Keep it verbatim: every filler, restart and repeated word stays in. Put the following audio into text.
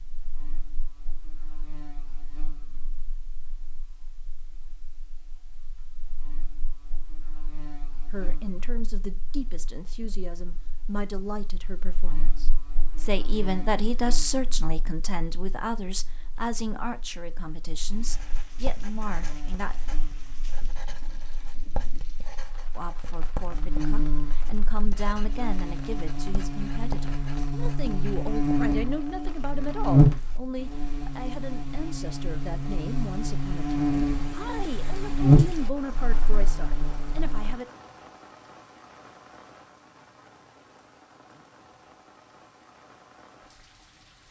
her in terms of the deepest enthusiasm, my delight at her performance. Say even that he does certainly contend with others, as in archery competitions, yet mark in that up for forfeit cup, and come down again and give it to his competitor. Nothing, you old friend, I know nothing about him at all, only I had an ancestor of that name once upon a time. I am Napoleon Bonaparte Froissart, and if I have it